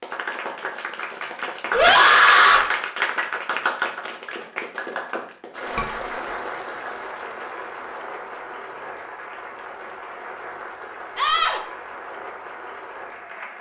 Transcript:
(no speech)